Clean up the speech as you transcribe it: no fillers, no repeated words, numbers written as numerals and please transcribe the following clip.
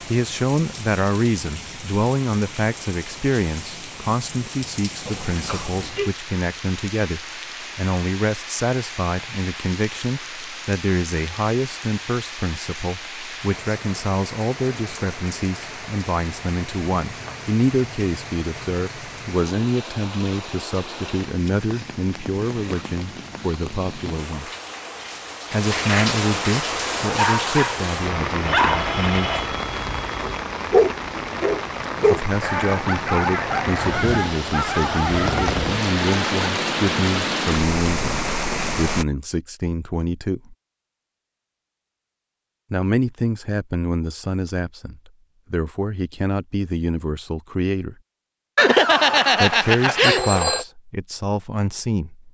He has shown that our reason, dwelling on the facts of experience, constantly seeks the principles which connect them together, and only rests satisfied in the conviction that there is a highest and first principle which reconciles all their discrepancies and binds them into one. In neither case, be it observed, was any attempt made to substitute another impure religion for the popular one. As if man ever did or ever could draw the idea of God from nature. A passage often quoted in support of this mistaken view is the one in Winslow's Good News from New England, written in 1622. Now many things happen when the sun is absent, therefore he cannot be the universal creator. That carries the clouds, itself unseen,